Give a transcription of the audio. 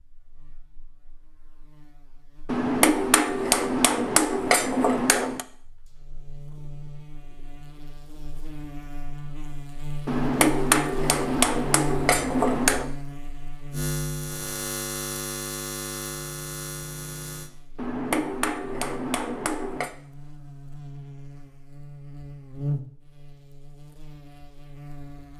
(no speech)